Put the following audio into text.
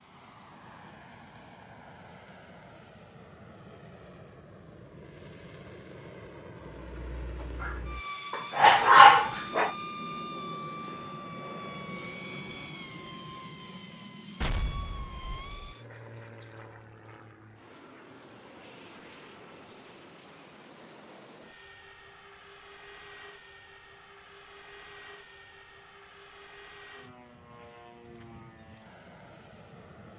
(no speech)